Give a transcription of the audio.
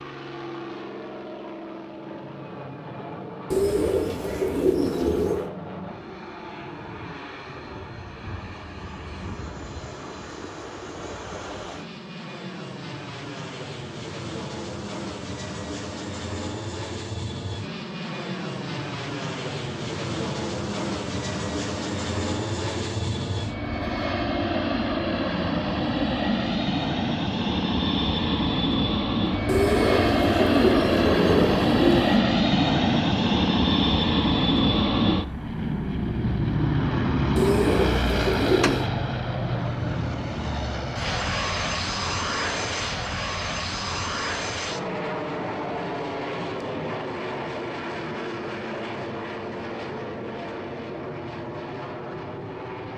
(no speech)